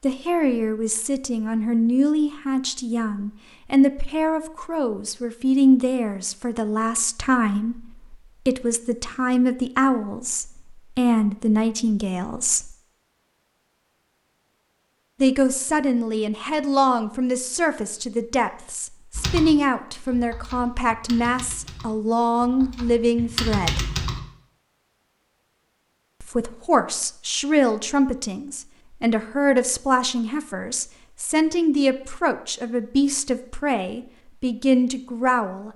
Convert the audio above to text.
The harrier was sitting on her newly hatched young, and the pair of crows were feeding theirs for the last time. It was the time of the owls and the nightingales. They go suddenly and headlong from the surface to the depths, spinning out from their compact mass a long, living thread. With hoarse, shrill trumpetings, and a herd of splashing heifers, scenting the approach of a beast of prey, begin to growl